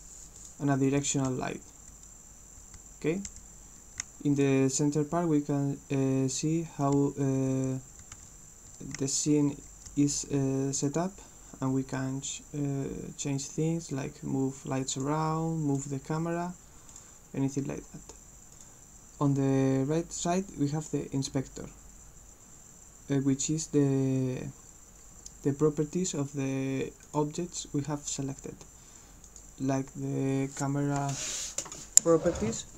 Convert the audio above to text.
and a directional light. Okay, in the center part we can see how the scene is set up, and we can change things like move lights around, move the camera, anything like that. On the right side we have the inspector, which is the properties of the objects we have selected, like the camera properties.